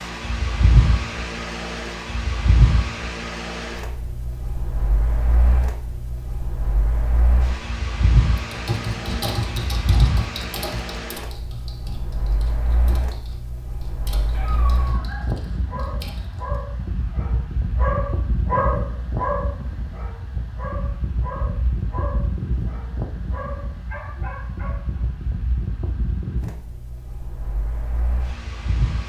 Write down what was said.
(no speech)